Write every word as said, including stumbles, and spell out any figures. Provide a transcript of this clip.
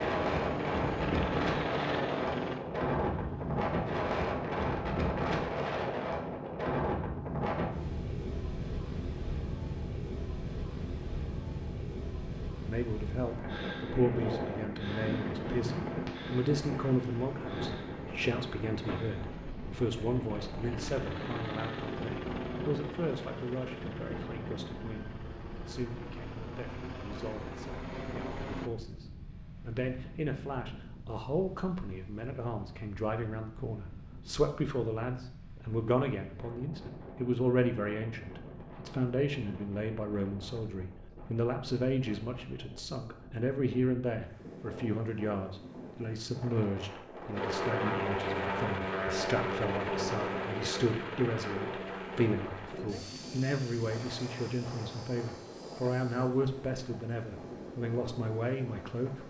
Maybe it would have helped. The poor beast began to neigh and was piercing. From a distant corner of the log house, shouts began to be heard. First one voice, and then several, crying aloud on the day. It was at first like the rush of a very high gust of wind. It soon became more definite and resolved itself in the galloping of horses. And then, in a flash, a whole company of men-at-arms came driving round the corner, swept before the lads, and were gone again upon the instant. It was already very ancient. Its foundation had been laid by Roman soldiery. In the lapse of ages much of it had sunk, and every here and there, for a few hundred yards, lay submerged under the stagnant waters of the foam. His strap fell like a sail, and he stood irresolute, feeling like a fool. In every way beseech your gentleness and favour, for I am now worse bested than ever, having lost my way, my cloak,